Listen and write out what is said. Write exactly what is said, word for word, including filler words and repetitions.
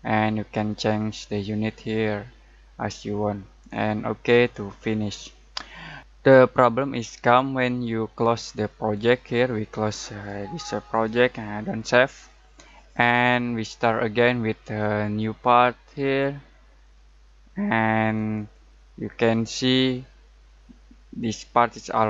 and you can change the unit here as you want, and okay to finish. The problem is come when you close the project. Here we close uh, this uh, project and don't save, and we start again with a new part here, and you can see this part is all